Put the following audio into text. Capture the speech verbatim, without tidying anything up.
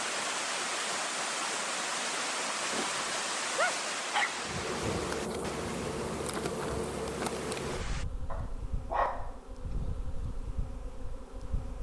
(no speech)